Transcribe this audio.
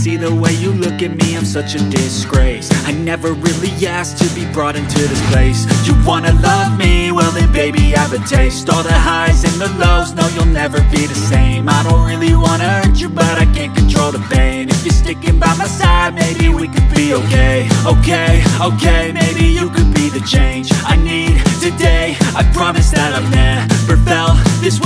See the way you look at me, I'm such a disgrace. I never really asked to be brought into this place. You wanna love me? Well then baby, have a taste. All the highs and the lows, no you'll never be the same. I don't really wanna hurt you, but I can't control the pain. If you're sticking by my side, maybe we could be okay. Okay, maybe you could be the change I need today. I promise that I've never felt this way.